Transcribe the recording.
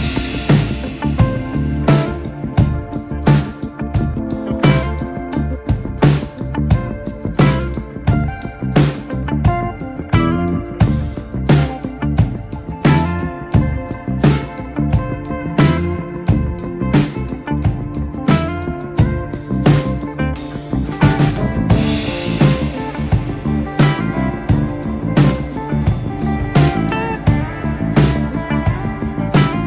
(no speech)